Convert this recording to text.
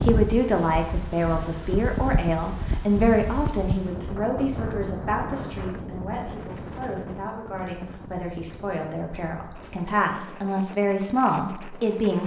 He would do the like with barrels of beer or ale, and very often he would throw these liquors about the streets and wet people's clothes without regarding whether he spoiled their apparel. Can pass, unless very small, it being